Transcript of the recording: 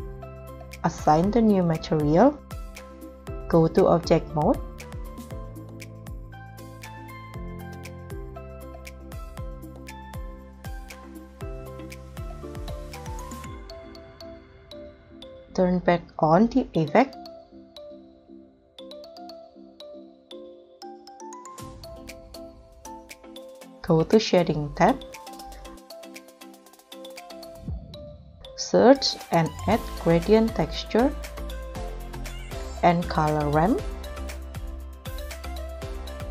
Assign the new material. Go to Object Mode. Turn back on the effect. Go to Shading tab. Search and add Gradient Texture and Color Ramp.